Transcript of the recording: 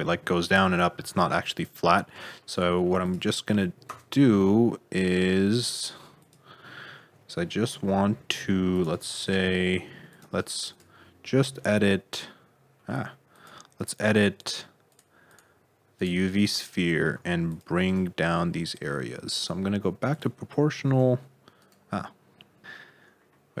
it like goes down and up. It's not actually flat. So what I'm just gonna do is I just want to, let's just edit, let's edit the UV sphere and bring down these areas. So I'm gonna go back to proportional.